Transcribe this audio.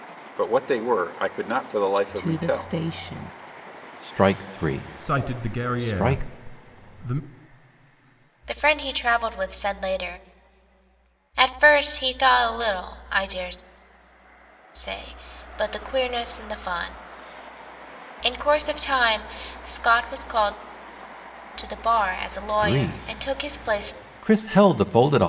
But what they were, I could not for the life of me tell. To the station. Strike 3. Sighted the Guerriere. Strike. The friend he traveled with said later, "At first he thought a little, I dare say, but the queerness and the fun. In course of time, Scott was called to the bar as a lawyer and took his place." Chris held the folded